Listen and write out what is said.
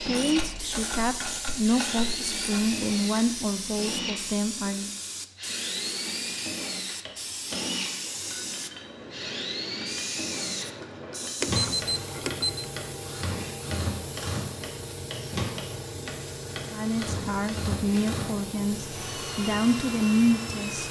Okay, recap. No coke spoon and one or both of them are planets are with mere organs down to the minutest